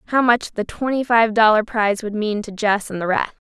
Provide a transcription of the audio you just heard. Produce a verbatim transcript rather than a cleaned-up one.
how much the twenty-five dollar prize would mean to Jess and the rest.